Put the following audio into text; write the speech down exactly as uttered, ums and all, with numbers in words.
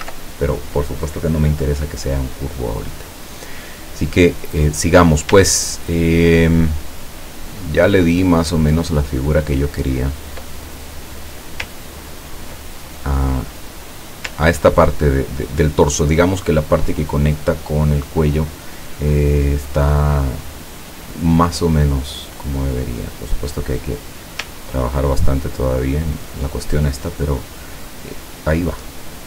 pero por supuesto que no me interesa que sea un curvo ahorita. Así que eh, sigamos pues. eh, ya le di más o menos la figura que yo quería a, a esta parte de, de, del torso. Digamos que la parte que conecta con el cuello eh, está más o menos como debería. Por supuesto que hay que trabajar bastante todavía en la cuestión esta, pero eh, ahí va.